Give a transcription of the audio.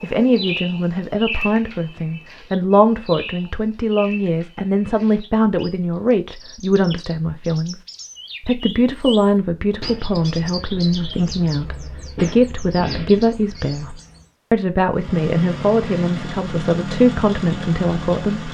If any of you gentlemen have ever pined for a thing and longed for it during 20 long years and then suddenly found it within your reach, you would understand my feelings. Take the beautiful line of a beautiful poem to help you in your thinking out. The gift without the giver is bare. I rode about with me and have followed him and his accomplice over 2 continents until I caught them.